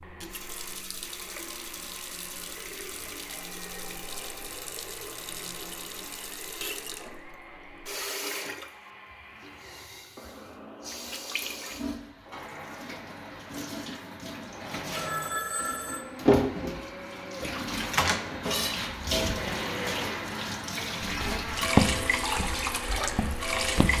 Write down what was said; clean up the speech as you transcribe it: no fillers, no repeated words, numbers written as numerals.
(no speech)